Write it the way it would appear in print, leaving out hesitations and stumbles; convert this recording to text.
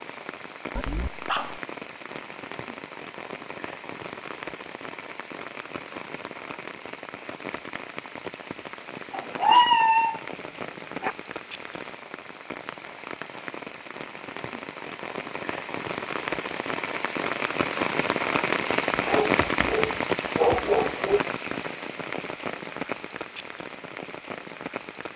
(no speech)